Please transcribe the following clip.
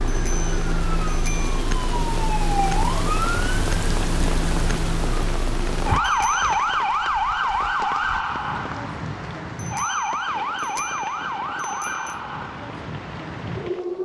(no speech)